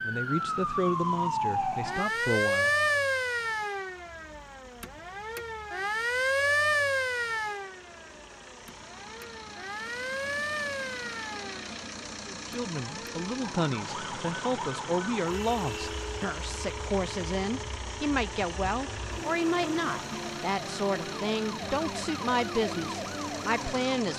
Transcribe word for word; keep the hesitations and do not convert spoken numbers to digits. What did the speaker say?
When they reach the throat of the monster, they stop for a while. Children, the little tunnies, to help us or we are lost. Her sick horse is in. He might get well, or he might not. That sort of thing don't suit my business. My plan is